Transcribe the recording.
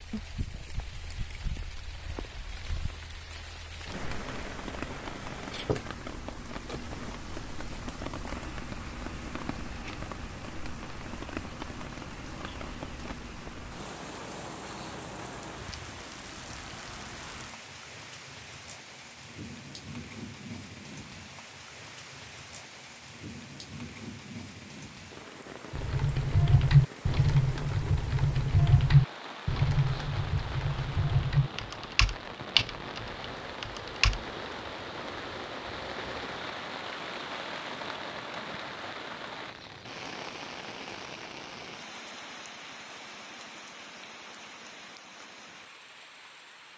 (no speech)